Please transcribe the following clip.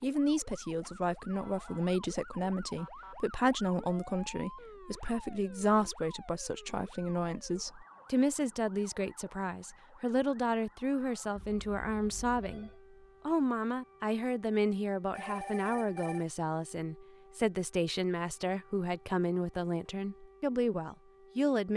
Even these petty ills of life could not ruffle the Major's equanimity, but Paganel, on the contrary, was perfectly exasperated by such trifling annoyances. To Mrs. Dudley's great surprise, her little daughter threw herself into her arms, sobbing. "Oh, Mamma, I heard them in here about half an hour ago, Miss Allison," said the station master, who had come in with a lantern. "Well, you'll admit